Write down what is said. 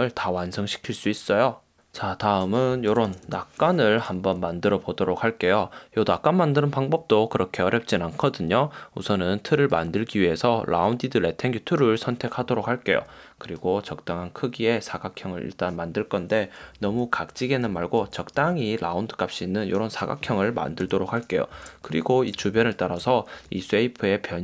다 완성시킬 수 있어요. 자, 다음은 요런 낙관을 한번 만들어 보도록 할게요. 요 낙관 만드는 방법도 그렇게 어렵진 않거든요. 우선은 틀을 만들기 위해서 라운디드 레탱규 툴을 선택하도록 할게요. 그리고 적당한 크기의 사각형을 일단 만들 건데 너무 각지게는 말고 적당히 라운드 값이 있는 요런 사각형을 만들도록 할게요. 그리고 이 주변을 따라서 이 쉐이프의 변